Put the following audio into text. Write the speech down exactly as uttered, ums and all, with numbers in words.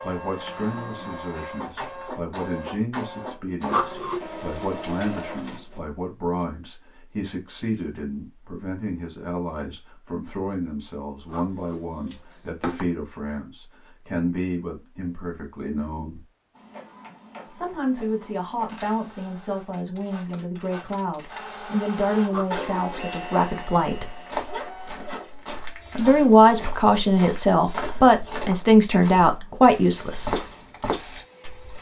By what strenuous exertions, by what ingenious expedients, by what blandishments, by what bribes, he succeeded in preventing his allies from throwing themselves one by one at the feet of France, can be but imperfectly known. Sometimes we would see a hawk balancing himself on his wings under the gray clouds, and then darting away south with rapid flight. A very wise precaution in itself, but, as things turned out, quite useless.